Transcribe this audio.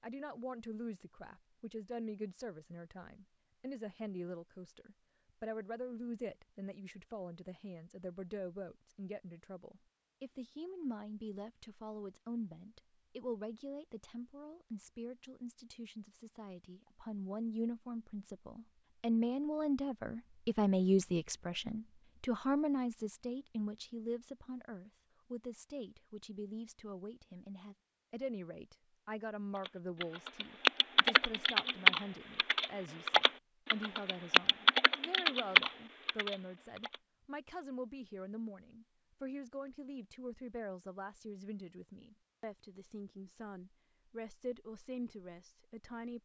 I do not want to lose the craft, which has done me good service in her time, and is a handy little coaster; but I would rather lose it than that you should fall into the hands of the Bordeaux boats and get into trouble." If the human mind be left to follow its own bent, it will regulate the temporal and spiritual institutions of society upon one uniform principle, and man will endeavor, if I may use the expression, to harmonize the state in which he lives upon earth with the state which he believes to await him in heaven. At any rate, I got a mark of the wolf's teeth, which has put a stop to my hunting, as you see," and he held out his arm. "Very well, then," the landlord said, "my cousin will be here in the morning, for he was going to leave 2 or 3 barrels of last year's vintage with me." Left to the sinking sun, rested or seemed to rest, a tiny